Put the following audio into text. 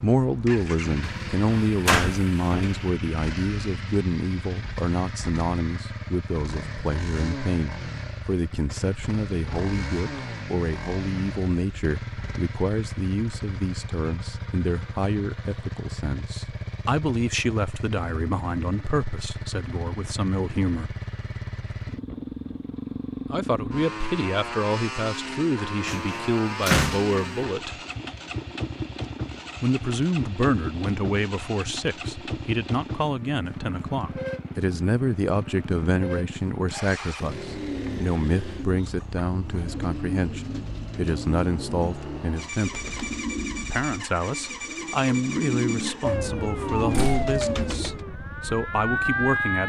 Moral dualism can only arise in minds where the ideas of good and evil are not synonymous with those of pleasure and pain, for the conception of a wholly good or a wholly evil nature requires the use of these terms in their higher ethical sense. "I believe she left the diary behind on purpose," said Gore with some ill humor. "I thought it would be a pity after all he passed through that he should be killed by a Boer bullet." When the presumed Bernard went away before 6, he did not call again at 10 o'clock. It is never the object of veneration or sacrifice. No myth brings it down to his comprehension. It is not installed in his temple. "Parents, Alice, I am really responsible for the whole business, so I will keep working at it